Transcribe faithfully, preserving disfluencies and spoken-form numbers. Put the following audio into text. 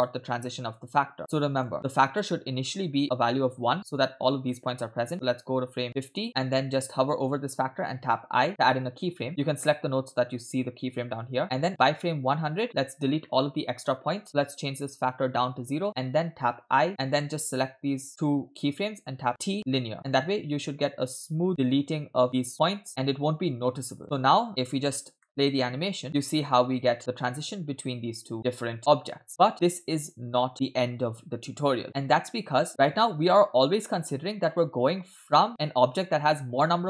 the transition of the factor. So remember, the factor should initially be a value of one so that all of these points are present. So let's go to frame fifty and then just hover over this factor and tap I to add in a keyframe. You can select the node so that you see the keyframe down here. And then by frame one hundred, let's delete all of the extra points. Let's change this factor down to zero and then tap I and then just select these two keyframes and tap T linear. And that way you should get a smooth deleting of these points and it won't be noticeable. So now if we just play the animation, you see how we get the transition between these two different objects. But this is not the end of the tutorial. And that's because right now we are always considering that we're going from an object that has more number